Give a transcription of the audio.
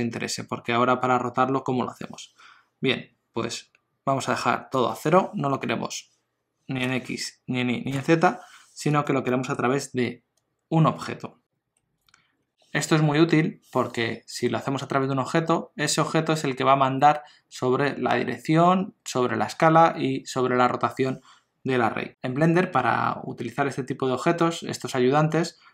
interese, porque ahora para rotarlo, ¿cómo lo hacemos? Bien, pues vamos a dejar todo a 0, no lo queremos ni en X, ni en Y, ni en Z, sino que lo queremos a través de un objeto. Esto es muy útil porque si lo hacemos a través de un objeto, ese objeto es el que va a mandar sobre la dirección, sobre la escala y sobre la rotación del array. En Blender, para utilizar este tipo de objetos, estos ayudantes,